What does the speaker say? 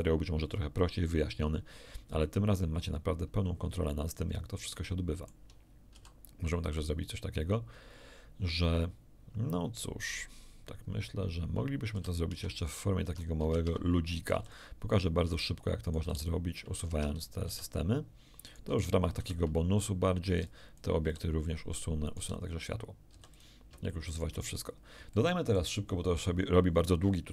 materiał być może trochę prościej wyjaśniony, ale tym razem macie naprawdę pełną kontrolę nad tym, jak to wszystko się odbywa. Możemy także zrobić coś takiego, że no cóż, tak myślę, że moglibyśmy to zrobić jeszcze w formie takiego małego ludzika. Pokażę bardzo szybko, jak to można zrobić, usuwając te systemy. To już w ramach takiego bonusu bardziej, te obiekty również usunę także światło. Jak już usuwać to wszystko. Dodajmy teraz szybko, bo to robi bardzo długi